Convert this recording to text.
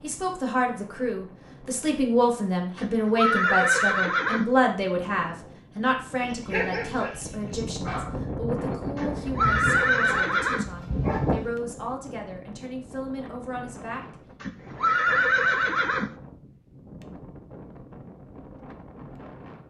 He spoke the heart of the crew. The sleeping wolf in them had been awakened by the struggle, and blood they would have, and not frantically like Celts or Egyptians, but with the cool, humorous cruelty of the Teuton. They rose all together, and turning Philemon over on his back,